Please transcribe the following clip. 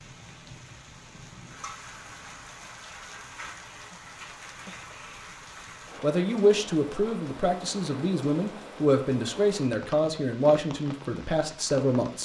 Whether you wish to approve of the practices of these women who have been disgracing their cause here in Washington for the past several months.